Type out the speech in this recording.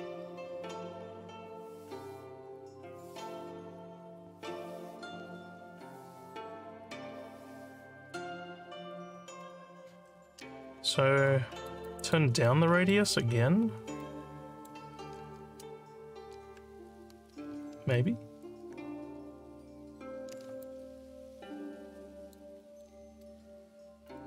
So, turn down the radius again? Maybe?